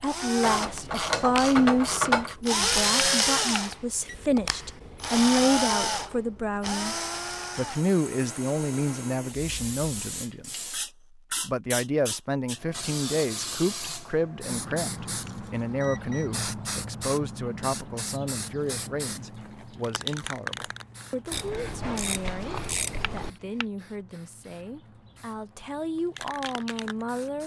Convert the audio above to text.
At last, a fine new suit with brass buttons was finished and laid out for the brownie. The canoe is the only means of navigation known to the Indians. But the idea of spending 15 days cooped, cribbed, and cramped in a narrow canoe, exposed to a tropical sun and furious rains, was intolerable. For the words, my Mary, that then you heard them say, I'll tell you all, my mother.